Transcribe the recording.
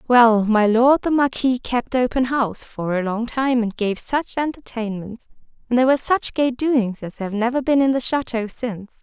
Well, my lord the Marquis kept open house for a long time and gave such entertainments, and there were such gay doings as have never been in the chateau since.